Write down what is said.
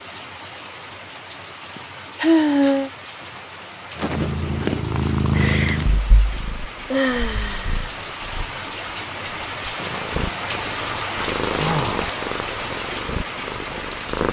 (no speech)